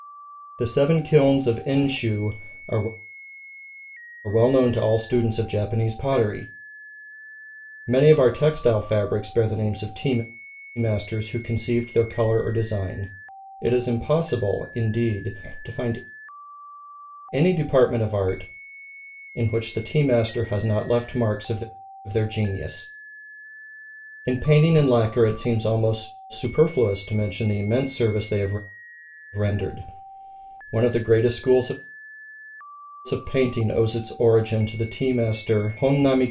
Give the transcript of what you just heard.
The 7 kilns of Enshu are well known to all students of Japanese pottery. Many of our textile fabrics bear the names of tea masters who conceived their color or design. It is impossible, indeed, to find any department of art in which the tea master has not left marks of their genius. In painting and lacquer, it seems almost superfluous to mention the immense service they have rendered. One of the greatest schools of painting owes its origin to the tea master Honnami